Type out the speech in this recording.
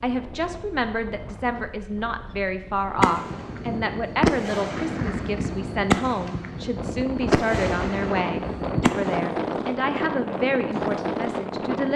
I have just remembered that December is not very far off, and that whatever little Christmas gifts we send home should soon be started on their way over there, and I have a very important message to deliver.